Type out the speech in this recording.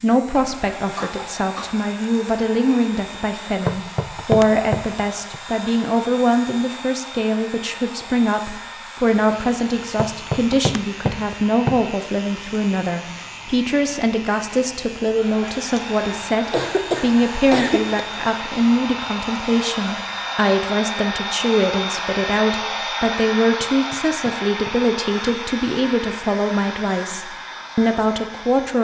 No prospect offered itself to my view but a lingering death by famine, or, at the best, by being overwhelmed in the first gale which should spring up, for in our present exhausted condition we could have no hope of living through another. Peters and Augustus took little notice of what is said, being apparently wrapped up in moody contemplation. I advised them to chew it and spit it out, but they were too excessively debilitated to be able to follow my advice. In about a quarter